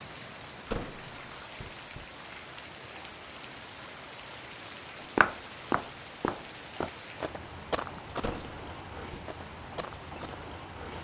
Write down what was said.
(no speech)